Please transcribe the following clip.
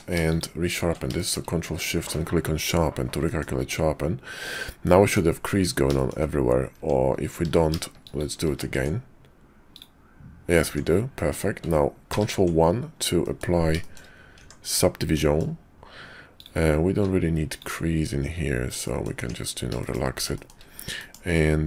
and resharpen this. So Control Shift and click on sharpen to recalculate sharpen. Now we should have crease going on everywhere, or if we don't, let's do it again. Yes, we do. Perfect. Now Control 1 to apply subdivision. We don't really need crease in here, so we can just, you know, relax it. And